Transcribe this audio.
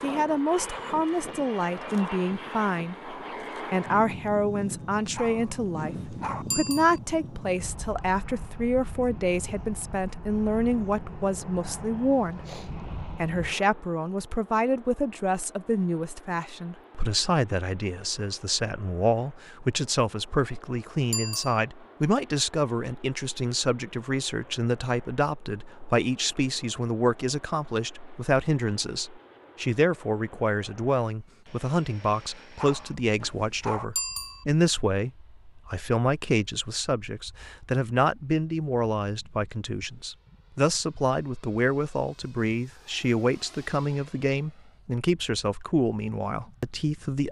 She had a most harmless delight in being fine, and our heroine's entree into life could not take place till after 3 or 4 days had been spent in learning what was mostly worn, and her chaperone was provided with a dress of the newest fashion. Put aside that idea, says the satin wall, which itself is perfectly clean inside. We might discover an interesting subject of research in the type adopted by each species when the work is accomplished without hindrances. She therefore requires a dwelling with a hunting box close to the eggs watched over. In this way, I fill my cages with subjects that have not been demoralized by contusions. Thus supplied with the wherewithal to breathe, she awaits the coming of the game and keeps herself cool meanwhile. The teeth of the